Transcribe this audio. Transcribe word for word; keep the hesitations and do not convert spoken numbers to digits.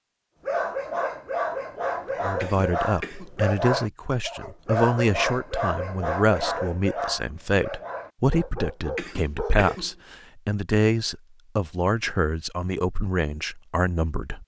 are divided up, and it is a question of only a short time when the rest will meet the same fate. What he predicted came to pass, and the days of large herds on the open range are numbered.